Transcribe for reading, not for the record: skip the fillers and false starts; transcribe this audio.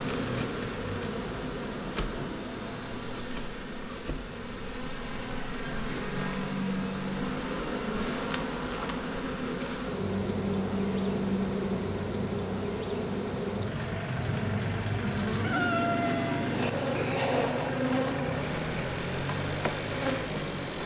(no speech)